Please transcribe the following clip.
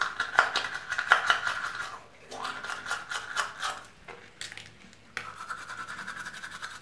(no speech)